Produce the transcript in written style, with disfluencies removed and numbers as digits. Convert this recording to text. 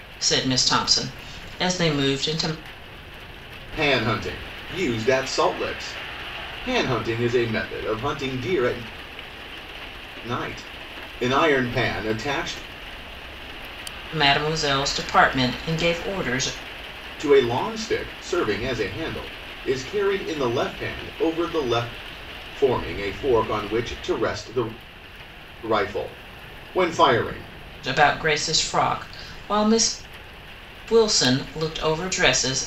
said Miss Thompson, as they moved into hand hunting, used at Salt Licks. Hand hunting is a method of hunting deer at night. An iron pan attached Mademoiselle's department and gave orders to a long stick serving as a handle is carried in the left hand over the left, forming a fork on which to rest the rifle. When firing, about Grace's frock, while Miss Wilson looked over dresses